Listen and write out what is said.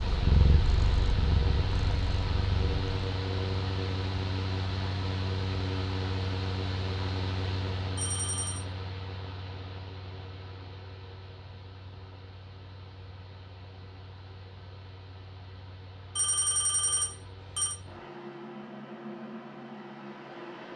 (no speech)